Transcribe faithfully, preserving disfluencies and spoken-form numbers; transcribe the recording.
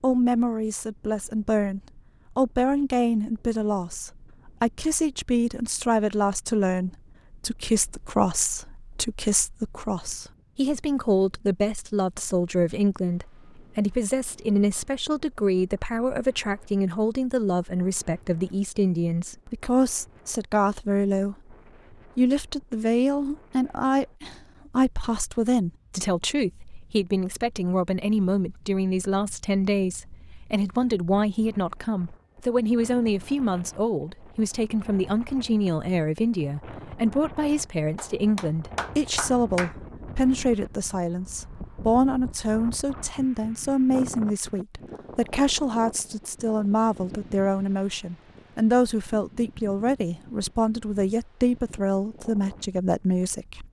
O memories of bliss and burn, O barren gain and bitter loss, I kiss each bead and strive at last to learn to kiss the cross, to kiss the cross. He has been called the best-loved soldier of England, and he possessed in an especial degree the power of attracting and holding the love and respect of the East Indians. Because, said Garth very low, you lifted the veil, and I... I passed within. To tell truth, he had been expecting Robin any moment during these last ten days, and had wondered why he had not come. Though when he was only a few months old, he was taken from the uncongenial air of India, and brought by his parents to England. Each syllable penetrated the silence, borne on a tone so tender and so amazingly sweet, that casual hearts stood still and marvelled at their own emotion, and those who felt deeply already responded with a yet deeper thrill to the magic of that music.